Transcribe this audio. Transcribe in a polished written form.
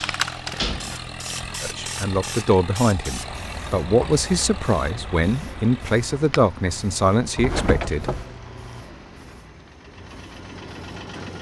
and locked the door behind him. But what was his surprise when, in place of the darkness and silence he expected,